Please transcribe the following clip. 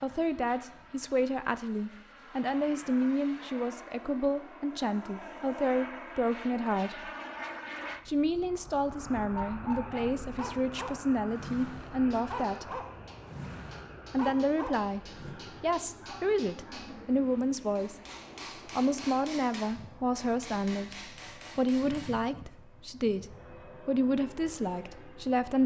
Although dead, he swayed her utterly, and under his dominion she was equable and gentle, although broken at heart. She merely installed his memory in the place of his rich personality, and loved that. And then the reply, "Yes, here is it," in a woman's voice. Almost more than ever was her standard. What he would have liked, she did; what he would have disliked, she left undone.